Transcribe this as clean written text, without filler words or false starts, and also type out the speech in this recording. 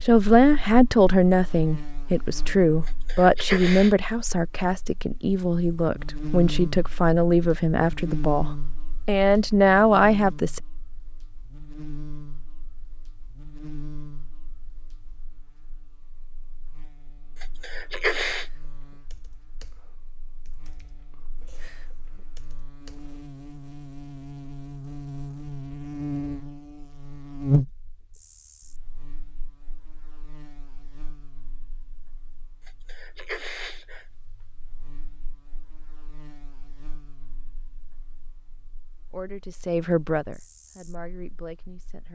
Chauvelin had told her nothing, it was true, but she remembered how sarcastic and evil he looked when she took final leave of him after the ball. And now I have the order to save her brother. Had Marguerite Blakeney sent her